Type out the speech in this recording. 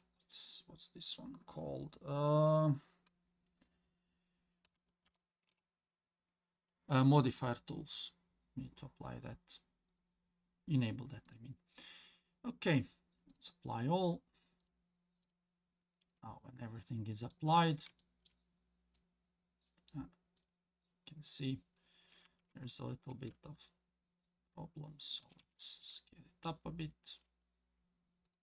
what's this one called? Modifier tools. We need to apply that. Enable that, I mean. Okay, let's apply all. Now when everything is applied, you can see there's a little bit of problems. So let's scale it up a bit.